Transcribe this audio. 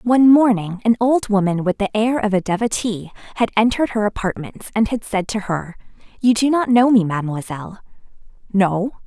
One morning, an old woman with the air of a devotee had entered her apartments and had said to her, "You do not know me, mademoiselle." "No,"